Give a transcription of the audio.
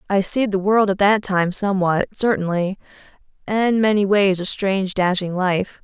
I seed the world at that time somewhat, certainly, and in many ways a strange, dashing life.